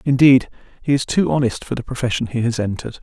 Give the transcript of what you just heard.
Indeed, he is too honest for the profession he has entered.